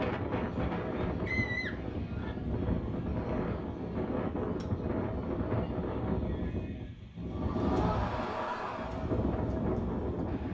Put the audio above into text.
(no speech)